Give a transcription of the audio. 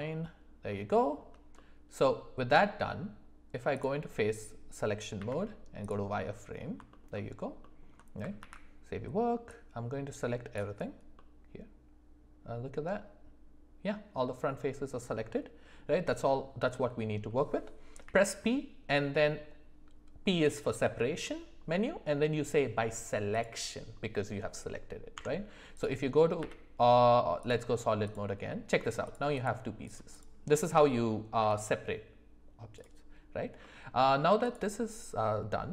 There you go. So with that done, if I go into face selection mode and go to wireframe, there you go. Right? Save your work. I'm going to select everything here. Look at that. Yeah, all the front faces are selected, right? That's all. That's what we need to work with. Press P, and then P is for separation menu, and then you say by selection because you have selected it, right? So if you go to let's go solid mode again. Check this out. Now you have two pieces. This is how you separate objects, right? Now that this is done,